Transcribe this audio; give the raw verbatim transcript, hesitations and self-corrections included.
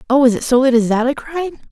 Oh, is it so lit? Is that a crime?